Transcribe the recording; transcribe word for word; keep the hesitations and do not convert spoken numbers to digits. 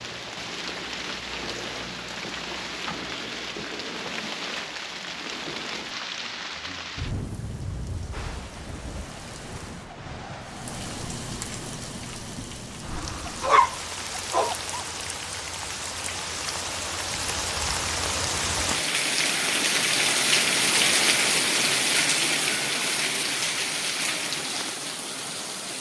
(no speech)